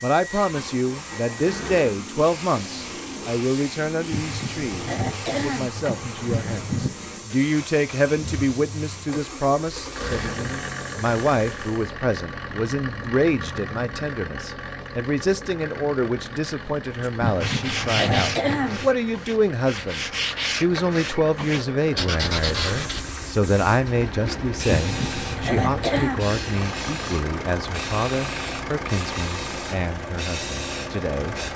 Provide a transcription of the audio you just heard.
But I promise you that this day, 12 months, I will return under these trees and put myself into your hands." "Do you take heaven to be witness to this promise?" said the King. My wife, who was present, was enraged at my tenderness, and resisting an order which disappointed her malice, she cried out, "What are you doing, husband?" She was only 12 years of age when I married her, so that I may justly say she ought to regard me equally as her father, her kinsman, and her husband. Today